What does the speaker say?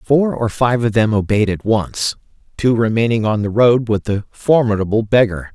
4 or 5 of them obeyed at once, 2 remaining on the road with the formidable beggar.